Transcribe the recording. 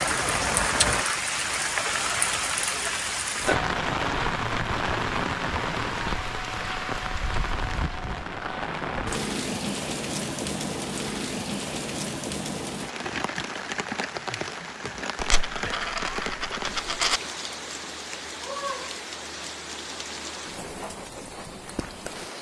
(no speech)